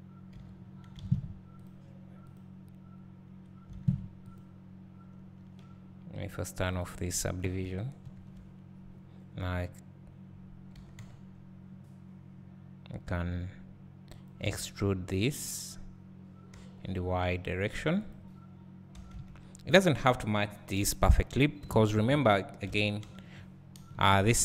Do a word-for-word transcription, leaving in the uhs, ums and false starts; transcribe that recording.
Let me first turn off this subdivision. Now I, I can extrude this in the Y direction. It doesn't have to match this perfectly, because remember again, uh, this